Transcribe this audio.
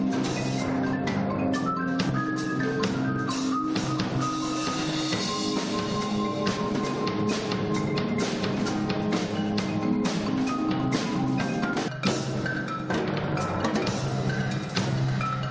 (no speech)